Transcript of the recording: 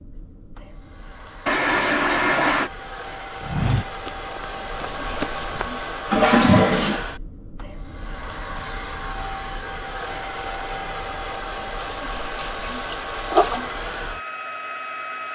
(no speech)